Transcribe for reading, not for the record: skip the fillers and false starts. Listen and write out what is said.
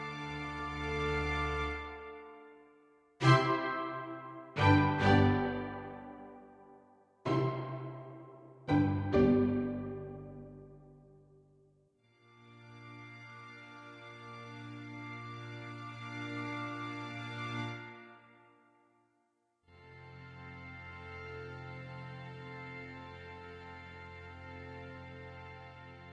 (no speech)